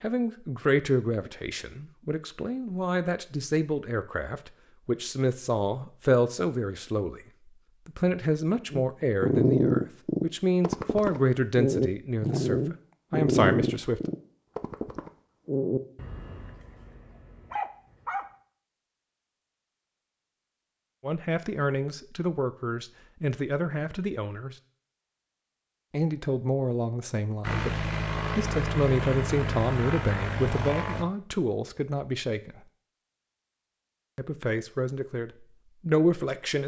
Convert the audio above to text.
Having greater gravitation would explain why that disabled aircraft, which Smith saw, fell so very slowly. The planet has much more air than the Earth, which means far greater density near the surface. I am sorry, Mr. Swift. One half the earnings to the workers and the other half to the owners. Andy told more along the same line, but his testimony of having seen Tom near the bank with a bag of odd tools could not be shaken. The type of face rose and declared, "No reflection